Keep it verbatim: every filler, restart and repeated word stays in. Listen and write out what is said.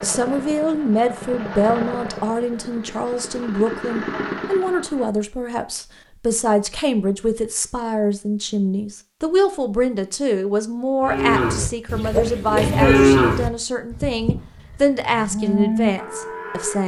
Somerville, Medford, Belmont, Arlington, Charleston, Brooklyn, and one or two others perhaps, besides Cambridge with its spires and chimneys. The willful Brenda, too, was more apt to seek her mother's advice after she had done a certain thing than to ask it in advance of saying.